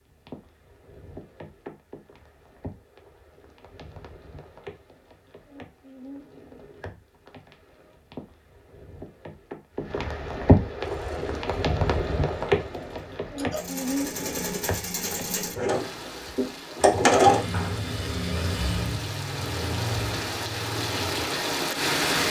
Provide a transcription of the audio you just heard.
(no speech)